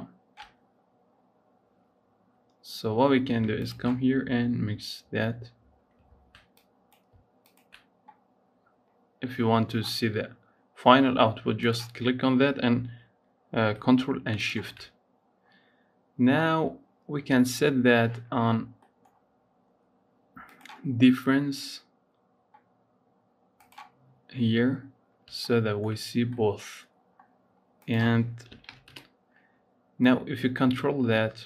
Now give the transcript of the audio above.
So what we can do is come here and mix that. If you want to see the final output, just click on that and Control and Shift. Now we can set that on difference here so that we see both. And now if you control that,